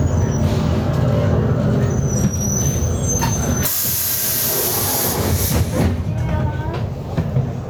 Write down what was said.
(no speech)